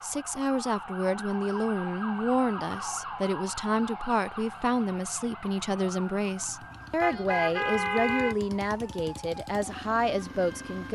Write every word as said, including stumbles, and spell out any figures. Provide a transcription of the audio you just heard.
Six hours afterwards, when the Aloran warned us that it was time to part, we found them asleep in each other's embrace. Paraguay is regularly navigated as high as boats can go.